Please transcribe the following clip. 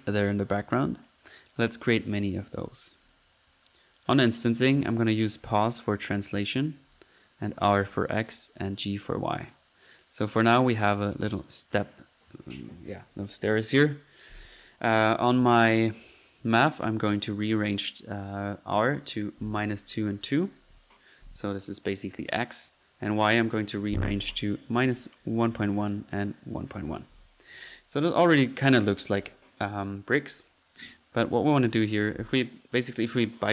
there in the background. Let's create many of those. On instancing, I'm going to use pause for translation, and R for X, and G for Y. So for now, we have a little step, no stairs here. On my map, I'm going to rearrange R to -2 and 2. So this is basically X. And Y I'm going to rearrange to -1.1 and 1.1. So that already kind of looks like bricks. But what we want to do here, if we